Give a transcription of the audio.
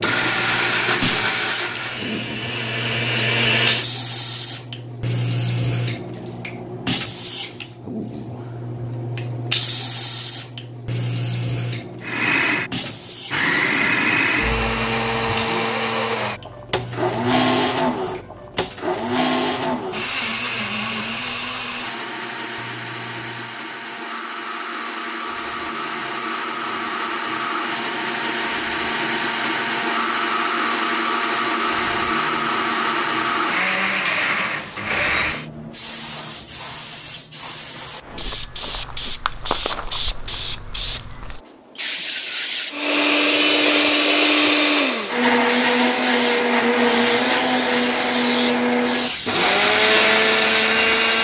(no speech)